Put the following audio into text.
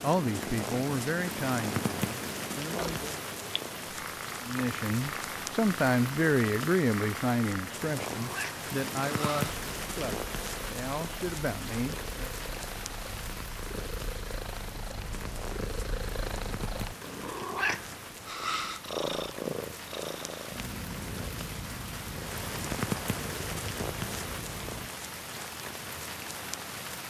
All these people were very kind to me. Mission, sometimes very agreeably finding expression, that I was clever. They all stood about me.